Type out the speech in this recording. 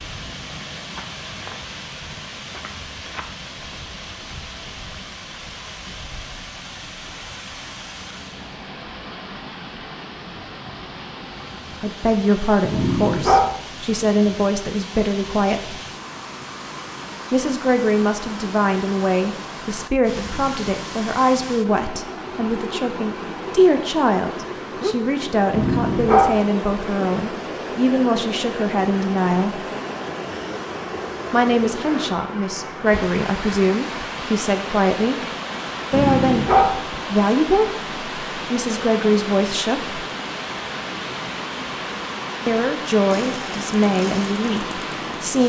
I beg your pardon, of course, she said in a voice that was bitterly quiet. Mrs. Gregory must have divined, in a way, the spirit that prompted it, for her eyes grew wet, and with a choking, "Dear child," she reached out and caught Billy's hand in both her own, even while she shook her head in denial. "My name is Henshaw, Miss Gregory, I presume," he said quietly. "They are then valuable?" Mrs. Gregory's voice shook. Terror, joy, dismay, and relief seemed